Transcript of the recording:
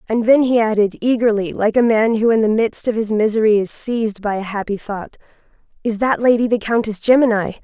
And then he added eagerly, like a man who in the midst of his misery is seized by a happy thought, "Is that lady the Countess Gemini?"